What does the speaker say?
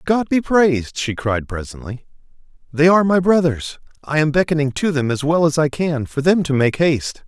"God be praised!" she cried presently. "They are my brothers. I am beckoning to them as well as I can for them to make haste."